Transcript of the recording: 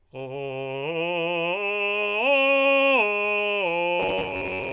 (no speech)